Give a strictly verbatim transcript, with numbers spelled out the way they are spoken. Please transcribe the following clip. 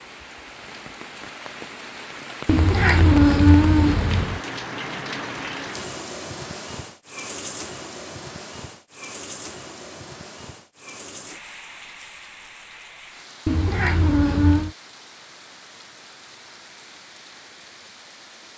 (no speech)